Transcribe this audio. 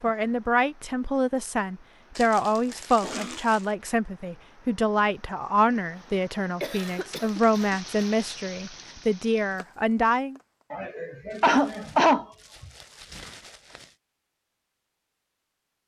For in the bright temple of the sun there are always folk of childlike sympathy who delight to honor the eternal phoenix of romance and mystery, the dear, undying...